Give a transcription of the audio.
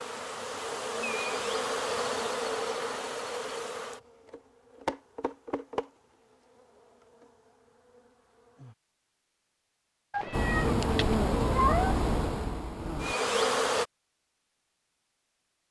(no speech)